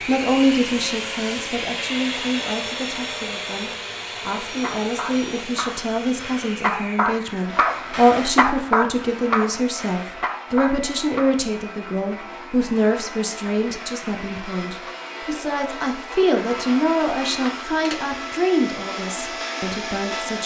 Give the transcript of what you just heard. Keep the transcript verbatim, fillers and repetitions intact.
Not only did he shake hands, but actually came out to the taxi with them, asking earnestly if he should tell his cousins of her engagement, or if she preferred to give the news herself. The repetition irritated the girl, whose nerves were strained to snapping point. "Besides, I feel that tomorrow I shall find I've dreamed all this," said